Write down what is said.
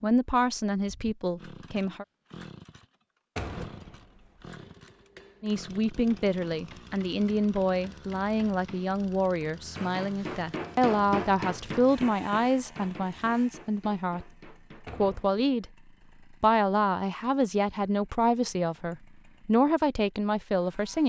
When the parson and his people came Niece weeping bitterly, and the Indian boy lying like a young warrior, smiling at death. Allah, thou hast filled my eyes and my hands and my heart. Quoth Walid, By Allah, I have as yet had no privacy of her, nor have I taken my fill of her singing.